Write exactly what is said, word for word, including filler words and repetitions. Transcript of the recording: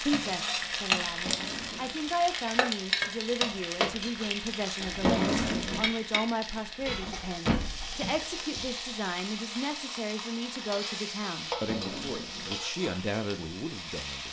Princess, said Aladdin, I think I have found the means to deliver you and to regain possession of the land, on which all my prosperity depends. To execute this design, it is necessary for me to go to the town. But in the court, which she undoubtedly would have done under